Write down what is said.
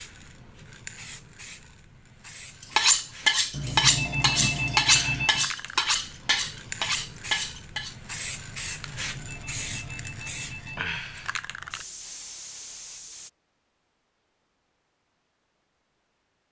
(no speech)